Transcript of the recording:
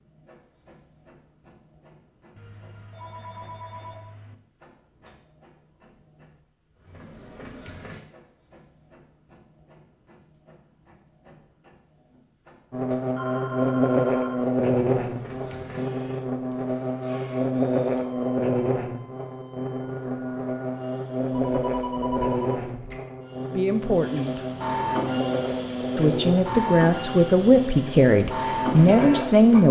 Be important. Twitching at the grass with a whip he carried, never saying